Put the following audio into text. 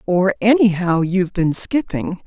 Or anyhow you've been skipping,